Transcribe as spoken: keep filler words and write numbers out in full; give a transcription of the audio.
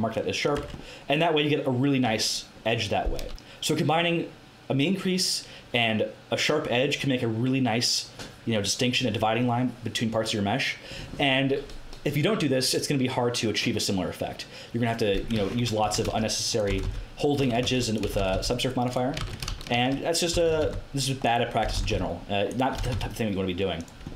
mark that as sharp, and that way you get a really nice edge that way. So combining a main crease and a sharp edge can make a really nice, you know, distinction, a dividing line between parts of your mesh. And if you don't do this, it's going to be hard to achieve a similar effect. You're going to have to, you know, use lots of unnecessary holding edges and with a subsurf modifier. And that's just a, this is bad at practice in general. Uh, not the type of thing you want to be doing.